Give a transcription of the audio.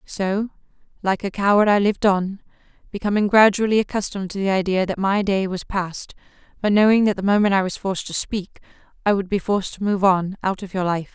So, like a coward, I lived on, becoming gradually accustomed to the idea that my day was past, but knowing that the moment I was forced to speak, I would be forced to move on, out of your life.